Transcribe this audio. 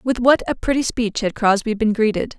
With what a pretty speech had Crosby been greeted.